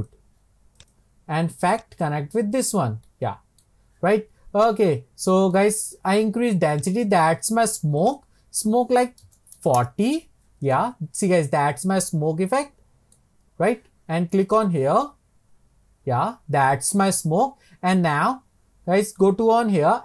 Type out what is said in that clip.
and fact connect with this one. Yeah, right. Okay, so guys, I increase density. That's my smoke like 40. Yeah, see guys, that's my smoke effect, right? And click on here. Yeah, that's my smoke. And now guys, go to on here